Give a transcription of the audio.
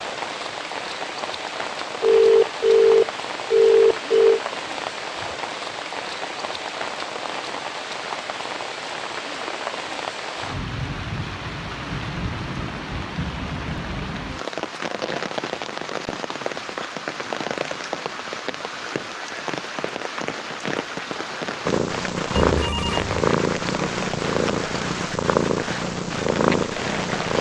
(no speech)